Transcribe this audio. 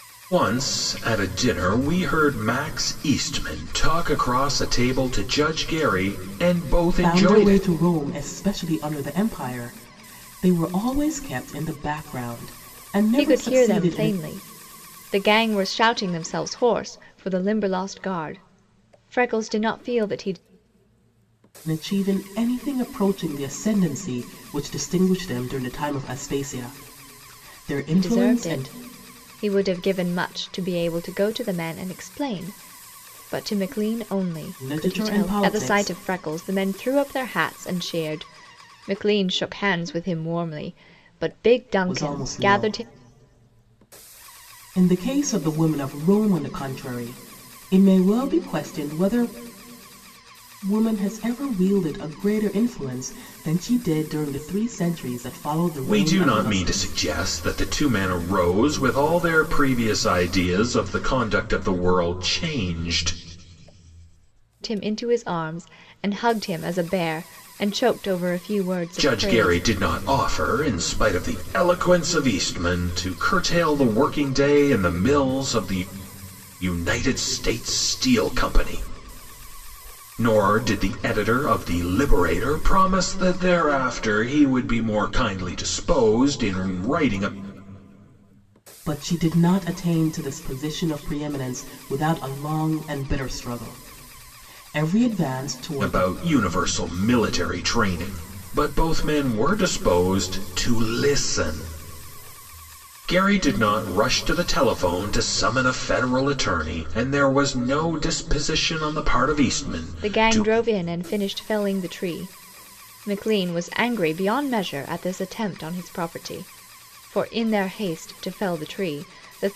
Once, at a dinner, we heard Max Eastman talk across a table to Judge Gary, and both enjoyed it. Found their way to Rome, especially under the Empire. They were always kept in the background, and never succeeded. He could hear them plainly. The gang were shouting themselves hoarse for the Limberlost Guard. Freckles did not feel that he'd achieving anything approaching the ascendancy which distinguished them during the time of Aspasia. Their influence and he would have given much to be able to go to the men and explain, but to McLean only could he tell. At the sight of Freckles, the men threw up their hats and cheered. McLean shook hands with him warmly, but Big Duncan gathered him. In the case of the women of Rome, on the contrary, it may well be questioned whether woman has ever wielded a greater influence than she did during the 3 centuries that followed the reign of Augustus. We do not mean to suggest that the 2 men arose with all their previous ideas of the conduct of the world changed. Him into his arms and hugged him as a bear, and choked over a few words of Judge praise. Gary did not offer, in spite of the eloquence of Eastman, to curtail the working day in the mills of the United States Steel Company. Nor did the editor of The Liberator promise that thereafter he would be more kindly disposed in writing a... But she did not attain to this position of preeminence without a long and bitter struggle. Every advance toward about universal military training, but both men were disposed to listen. Gary did not rush to the telephone to summon a federal attorney, and there was no disposition on the part of Eastman. The gang drove in and finished felling the tree. McLean was angry beyond measure at this attempt on his property, for in their haste to fell the tree,